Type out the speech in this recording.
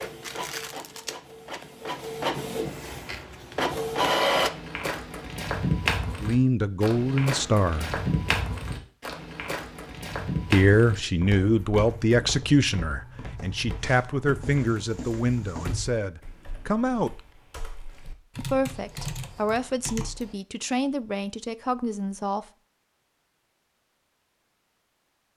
Gleamed a golden star. Here, she knew, dwelt the executioner, and she tapped with her fingers at the window and said, "Come out!" Perfect. Our efforts need to be to train the brain to take cognizance of